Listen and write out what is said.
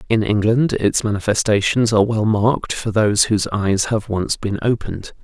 In England, its manifestations are well marked for those whose eyes have once been opened.